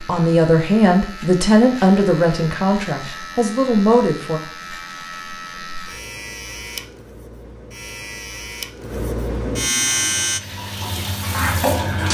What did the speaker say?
On the other hand, the tenant under the renting contract has little motive for